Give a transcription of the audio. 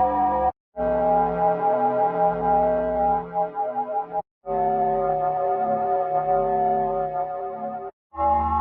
(no speech)